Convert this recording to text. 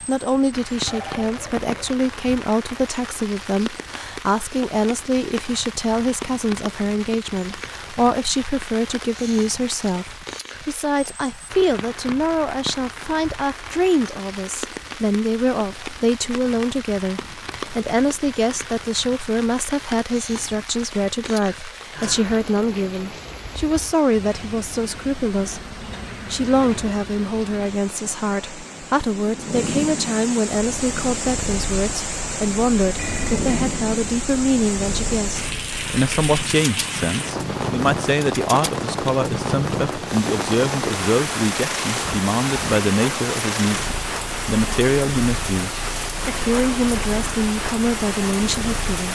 Not only did he shake hands, but actually came out to the taxi with them, asking earnestly if he should tell his cousins of her engagement, or if she preferred to give the news herself. "Besides, I feel that tomorrow I shall find I've dreamed all this." Then they were off, they two alone together, and Annesley guessed that the chauffeur must have had his instructions where to drive, as she heard none given. She was sorry that he was so scrupulous. She longed to have him hold her against his heart. Afterwards, there came a time when Annesley called back those words, and wondered if they had held a deeper meaning than she guessed. In a somewhat changed sense, we might say that the art of the scholar is summed up in the observance of those rejections demanded by the nature of his need, the material he must use. At hearing him address the newcomer by the name she had given,